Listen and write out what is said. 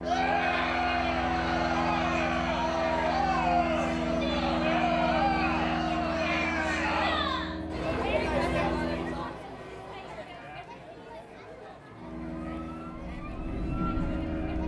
(no speech)